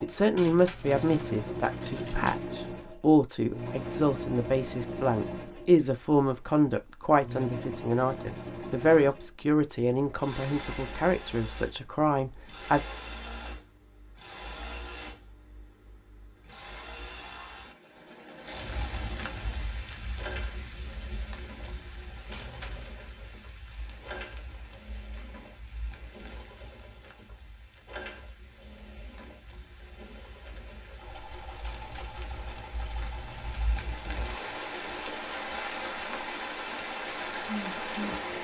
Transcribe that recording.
It certainly must be admitted that to patch, or to exult in the basest blank, is a form of conduct quite unbefitting an artist. The very obscurity and incomprehensible character of such a crime